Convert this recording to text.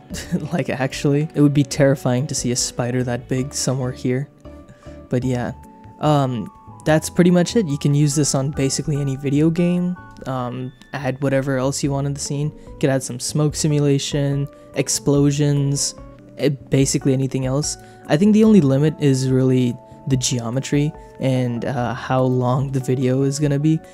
Like, actually, it would be terrifying to see a spider that big somewhere here. But yeah, that's pretty much it. You can use this on basically any video game. Add whatever else you want in the scene. You could add some smoke simulation, explosions, basically anything else. I think the only limit is really the geometry and how long the video is gonna be.